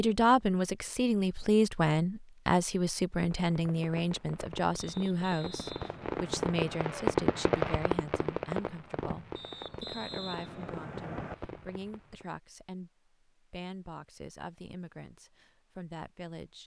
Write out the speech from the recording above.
Major Dobbin was exceedingly pleased when, as he was superintending the arrangements of Joss's new house, which the Major insisted should be very handsome and comfortable, the cart arrived from Brompton, bringing the trucks and bandboxes of the immigrants from that village